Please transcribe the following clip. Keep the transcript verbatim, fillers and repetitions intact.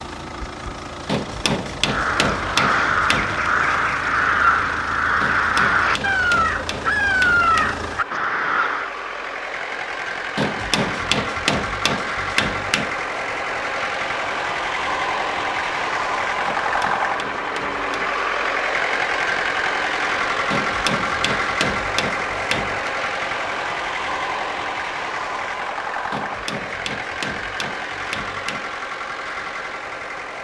(no speech)